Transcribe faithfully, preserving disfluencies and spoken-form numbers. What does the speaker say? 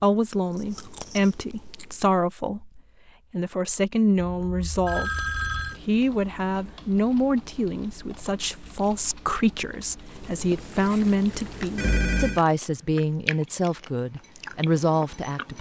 always lonely, empty, sorrowful, and the forsaken gnome resolved he would have no more dealings with such false creatures as he had found men to be. This advice as being in itself good, and resolved to act